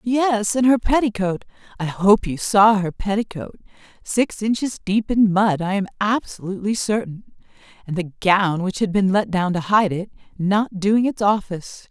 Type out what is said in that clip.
Yes, and her petticoat. I hope you saw her petticoat. 6 inches deep in mud, I am absolutely certain. And the gown which had been let down to hide it, not doing its office.